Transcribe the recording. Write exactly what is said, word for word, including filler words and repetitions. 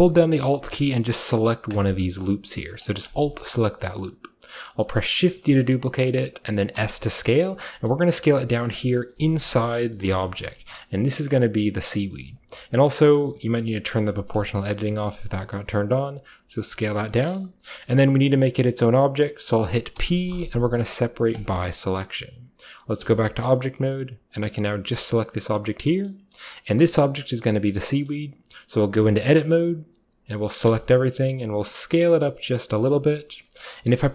hold down the Alt key and just select one of these loops here. So just Alt select that loop. I'll press Shift D to duplicate it and then S to scale. And we're going to scale it down here inside the object. And this is going to be the seaweed. And also you might need to turn the proportional editing off if that got turned on. So scale that down. And then we need to make it its own object. So I'll hit P and we're going to separate by selection. Let's go back to object mode and I can now just select this object here. And this object is going to be the seaweed. So we'll go into edit mode and we'll select everything and we'll scale it up just a little bit. And if I